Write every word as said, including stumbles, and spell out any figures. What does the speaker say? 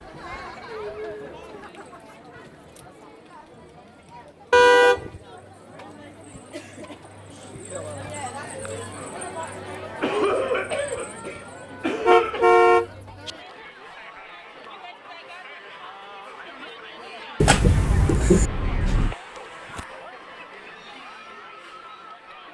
(no speech)